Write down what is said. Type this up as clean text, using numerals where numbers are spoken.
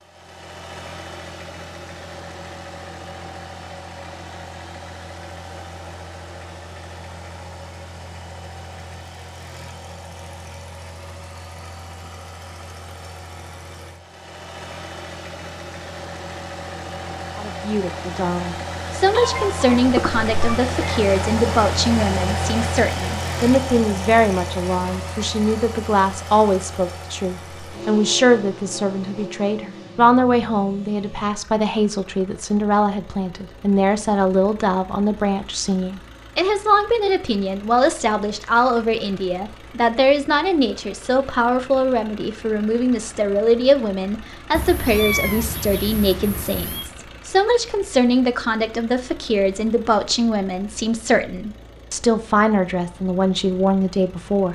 Beautiful doll. So much concerning the conduct of the fakirs in debauching women seemed certain. Then the queen was very much alarmed, for she knew that the glass always spoke the truth, and was sure that the servant had betrayed her. But on their way home, they had to pass by the hazel tree that Cinderella had planted, and there sat a little dove on the branch singing. It has long been an opinion, well established all over India, that there is not in nature so powerful a remedy for removing the sterility of women as the prayers of these sturdy, naked saints. So much concerning the conduct of the fakirs in debauching women seemed certain. Still finer dressed than the one she had worn the day before.